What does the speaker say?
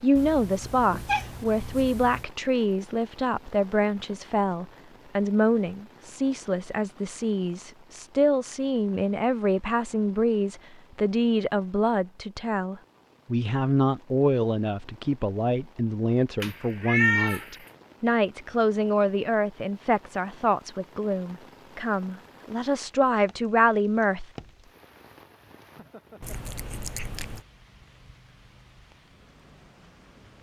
You know the spot where 3 black trees lift up their branches fell, and moaning, ceaseless as the seas, still seem in every passing breeze the deed of blood to tell. We have not oil enough to keep a light in the lantern for one night. Night closing o'er the earth infects our thoughts with gloom. Come, let us strive to rally mirth.